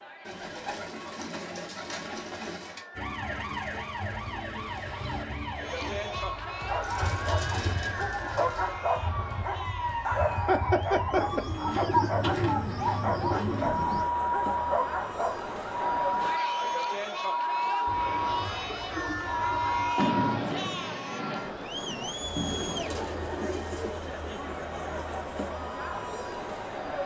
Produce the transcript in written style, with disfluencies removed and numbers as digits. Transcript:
(no speech)